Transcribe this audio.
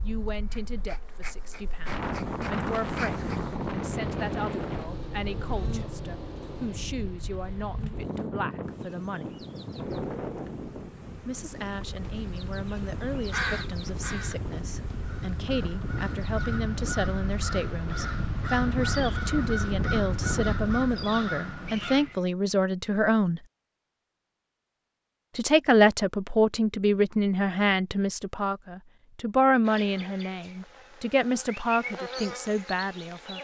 You went into debt for £60, and were afraid, and sent that other girl, Annie Colchester, whose shoes you are not fit to black, for the money." Mrs. Ashe and Amy were among the earliest victims of seasickness, and Katy, after helping them to settle in their staterooms, found herself too dizzy and ill to sit up a moment longer, and thankfully resorted to her own. "To take a letter purporting to be written in her hand to Mr. Parker, to borrow money in her name, to get Mr. Parker to think so badly of her,